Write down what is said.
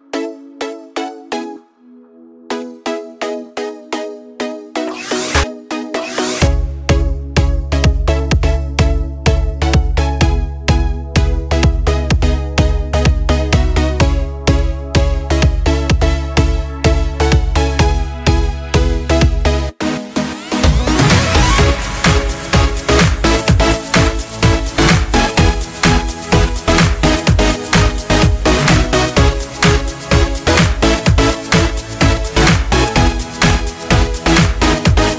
(no speech)